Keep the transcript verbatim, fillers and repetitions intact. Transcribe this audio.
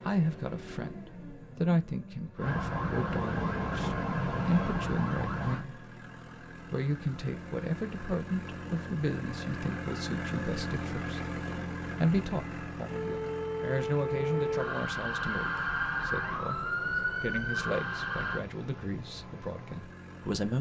I have got a friend that I think can gratify your darling wish and put you in the right way, where you can take whatever department of your business you think will suit you best at first, and be taught all of it. There is no occasion to trouble ourselves to move, said Noah, getting his legs by gradual degrees abroad again. Was I moving?